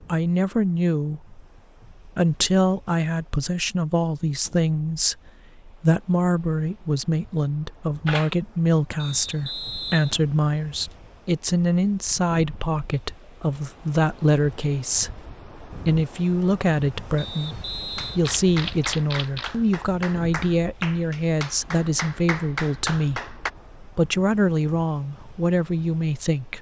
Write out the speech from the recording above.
I never knew until I had possession of all these things that Marbury was Maitland of Margate Milcaster," answered Myers. "It's in an inside pocket of that letter case, and if you look at it, Breton, you'll see it's in order. You've got an idea in your heads that isn't favourable to me, but you're utterly wrong, whatever you may think.